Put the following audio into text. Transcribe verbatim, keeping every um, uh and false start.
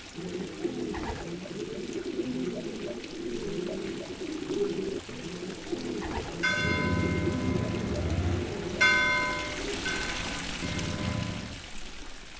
(no speech)